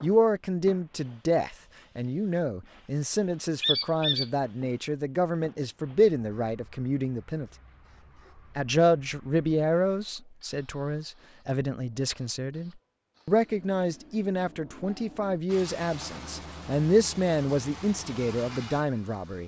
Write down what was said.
You are condemned to death, and you know, in sentences for crimes of that nature, the government is forbidden the right of commuting the penalty." "At Judge Ribeiro's?" said Torres, evidently disconcerted. "Recognized even after 25 years' absence, and this man was the instigator of the diamond robbery.